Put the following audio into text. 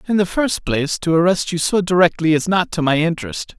In the first place, to arrest you so directly is not to my interest.